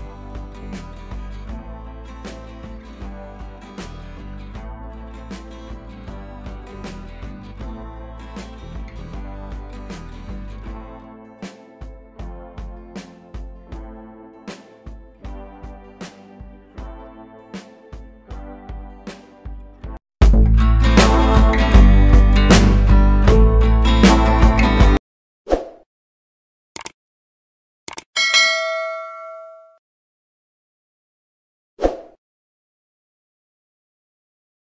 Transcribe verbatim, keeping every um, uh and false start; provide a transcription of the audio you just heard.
(no speech)